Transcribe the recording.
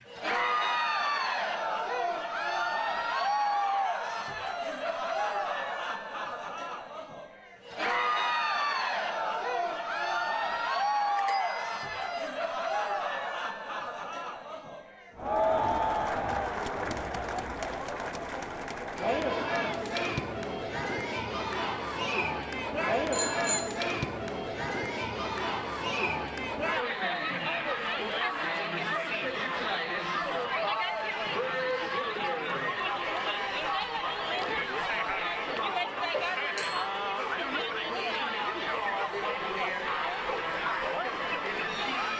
(no speech)